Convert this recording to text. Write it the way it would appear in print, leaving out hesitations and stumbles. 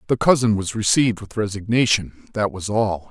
The cousin was received with resignation, that was all.